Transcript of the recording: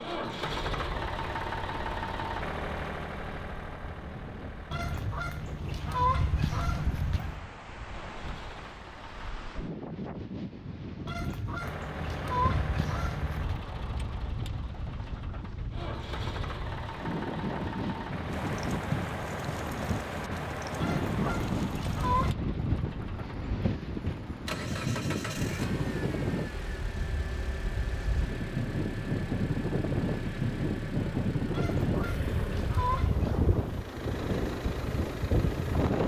(no speech)